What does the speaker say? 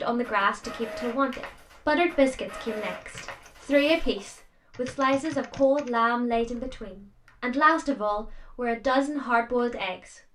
on the grass to keep till wanted. Buttered biscuits came next, 3 apiece, with slices of cold lamb laid in between. And last of all were a dozen hard-boiled eggs,